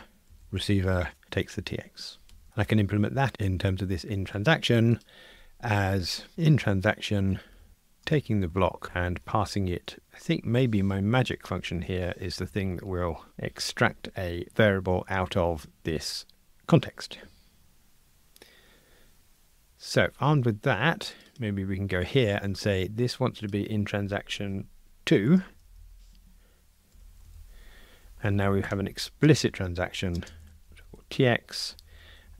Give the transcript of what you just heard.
receiver takes the TX. I can implement that in terms of this in transaction as in transaction taking the block and passing it. I think maybe my magic function here is the thing that will extract a variable out of this context. So armed with that, maybe we can go here and say this wants to be in transaction 2. And now we have an explicit transaction, TX,